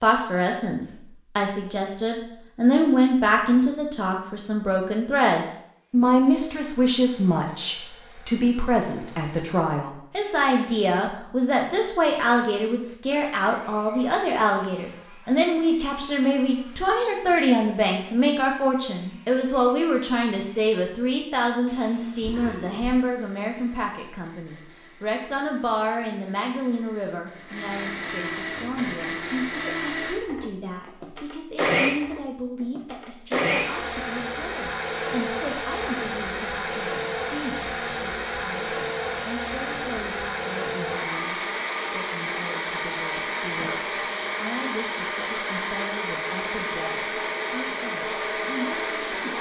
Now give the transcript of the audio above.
Phosphorescence, I suggested, and then went back into the talk for some broken threads. My mistress wishes much to be present at the trial. His idea was that this white alligator would scare out all the other alligators, and then we'd capture maybe 20 or 30 on the banks and make our fortune. It was while we were trying to save a 3,000-ton steamer of the Hamburg American Packet Company, wrecked on a bar in the Magdalena River, United States of Colombia. You see, I couldn't do that, because it means that I believe that a street ought to be saved. And because I don't believe that I wish the person better would have the death.